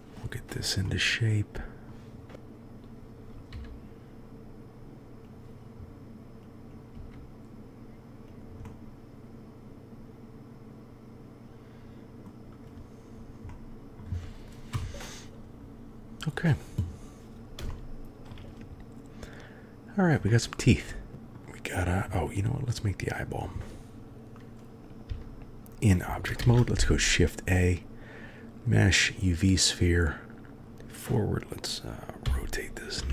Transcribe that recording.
We'll get this into shape. Okay. All right, we got some teeth. We got oh, you know what? Let's make the eyeball. In object mode, let's go Shift A, mesh UV sphere. Forward, let's rotate this